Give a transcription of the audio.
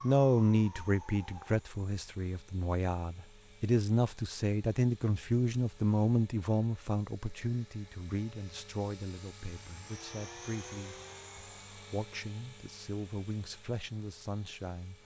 No need to repeat the dreadful history of the Noyade. It is enough to say that in the confusion of the moment Yvonne found opportunity to read and destroy the little paper, which said briefly, "Watching the silver wings flash in the sunshine,